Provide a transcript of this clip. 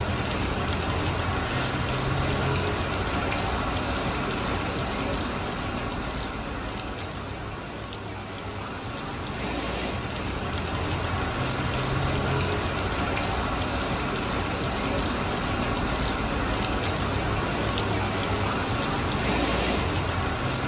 (no speech)